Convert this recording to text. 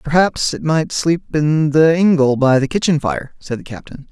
"Perhaps it might sleep in the ingle by the kitchen fire," said the captain.